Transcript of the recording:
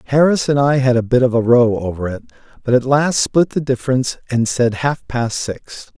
Harris and I had a bit of a row over it, but at last split the difference and said 6:30.